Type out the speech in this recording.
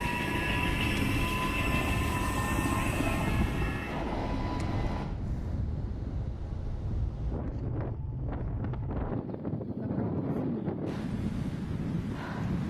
(no speech)